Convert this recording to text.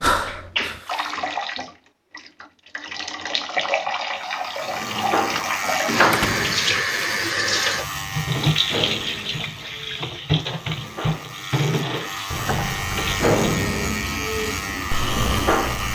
(no speech)